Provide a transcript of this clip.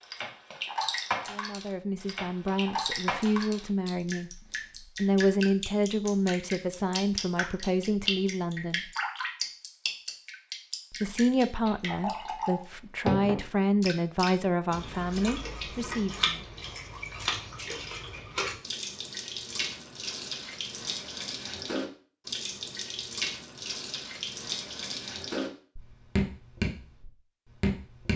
Dear mother of Mrs. Van Brandt's refusal to marry me, and there was an intelligible motive assigned for my proposing to leave London. The senior partner, the tried friend and advisor of our family, received me.